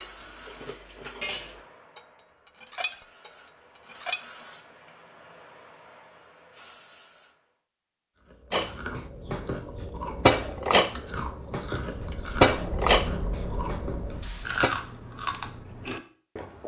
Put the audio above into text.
(no speech)